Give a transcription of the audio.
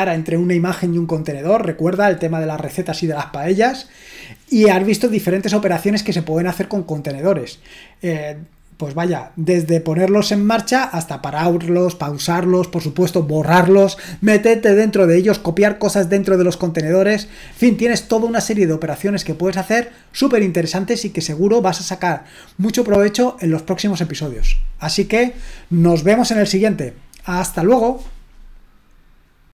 entre una imagen y un contenedor, recuerda el tema de las recetas y de las paellas, y has visto diferentes operaciones que se pueden hacer con contenedores. Pues vaya, desde ponerlos en marcha hasta pararlos, pausarlos, por supuesto borrarlos, meterte dentro de ellos, copiar cosas dentro de los contenedores, en fin, tienes toda una serie de operaciones que puedes hacer súper interesantes y que seguro vas a sacar mucho provecho en los próximos episodios. Así que nos vemos en el siguiente. ¡Hasta luego!